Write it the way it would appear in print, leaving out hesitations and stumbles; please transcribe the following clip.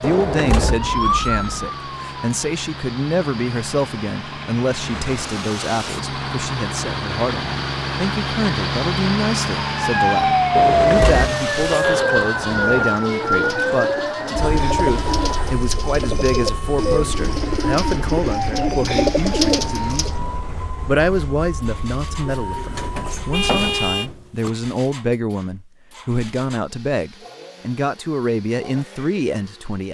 The old dame said she would sham sick, and say she could never be herself again unless she tasted those apples, for she had set her heart on them. "Thank you kindly, that'll do nicely," said the lad. With that, he pulled off his clothes and lay down in the crate, but, to tell you the truth, it was quite as big as a 4-poster. I often called on her for her intrigues and music, but I was wise enough not to meddle with them. Once on a time, there was an old beggar woman who had gone out to beg, and got to Arabia in 3 and 20